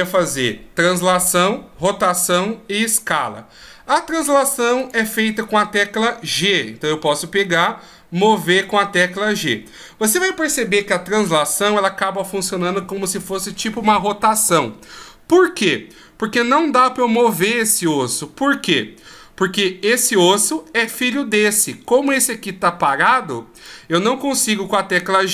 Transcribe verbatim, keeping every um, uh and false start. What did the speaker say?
fazer translação, rotação e escala. A translação é feita com a tecla G, então eu posso pegar, mover com a tecla G. Você vai perceber que a translação ela acaba funcionando como se fosse tipo uma rotação. Por quê? Porque não dá para eu mover esse osso. Por quê? Porque esse osso é filho desse. Como esse aqui está parado, eu não consigo com a tecla G